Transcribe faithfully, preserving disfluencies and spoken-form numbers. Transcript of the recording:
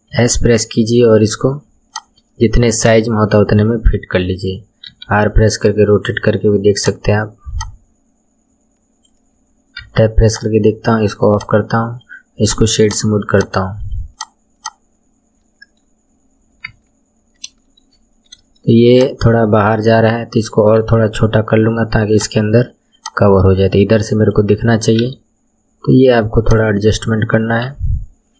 S press कीजिए और इसको जितने साइज में होता है उतने में फिट कर लीजिए। आर प्रेस करके रोटेट करके भी देख सकते हैं आप। टैब प्रेस करके देखता हूँ, इसको ऑफ करता हूँ, इसको शेड स्मूथ करता हूँ। तो ये थोड़ा बाहर जा रहा है तो इसको और थोड़ा छोटा कर लूँगा ताकि इसके अंदर कवर हो जाए। तो इधर से मेरे को दिखना चाहिए, तो ये आपको थोड़ा एडजस्टमेंट करना है।